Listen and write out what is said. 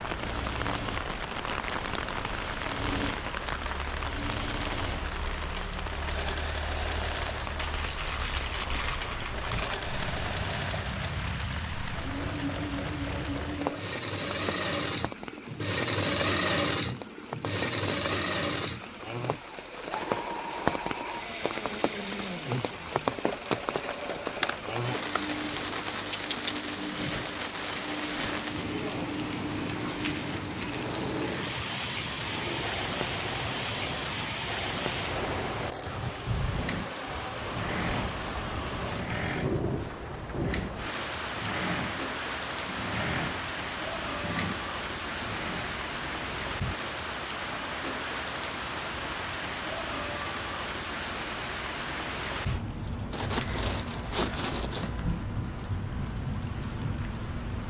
(no speech)